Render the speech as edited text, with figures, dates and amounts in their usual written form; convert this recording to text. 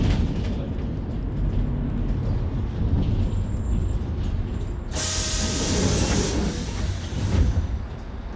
(no speech)